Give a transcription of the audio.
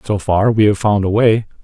So far, we have found a way